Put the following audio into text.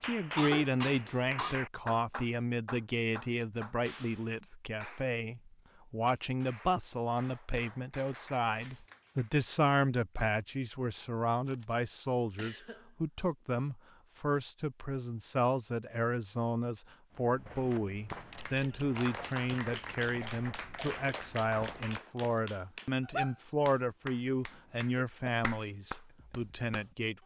She agreed, and they drank their coffee amid the gaiety of the brightly lit cafe, watching the bustle on the pavement outside. The disarmed Apaches were surrounded by soldiers who took them first to prison cells at Arizona's Fort Bowie, then to the train that carried them to exile in Florida. Meant in Florida for you and your families, Lieutenant Gateway.